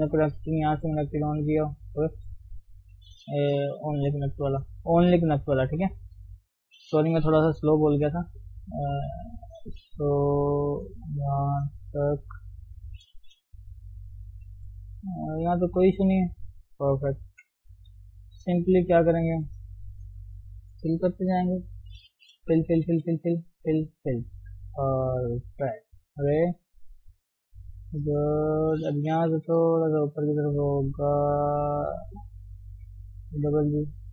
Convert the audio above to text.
Crafting यहाँ से मैंने क्लोन किया ओनली कनेक्ट वाला ठीक है। सॉरी मैं थोड़ा सा स्लो बोल गया था। तो यहाँ तक यहाँ तो कोई इशू नहीं है। परफेक्ट। सिंपली क्या करेंगे, फिल करते जाएंगे, fill fill fill fill fill fill fill और अरे अब यहाँ से थोड़ा सा ऊपर की तरफ होगा डबल जी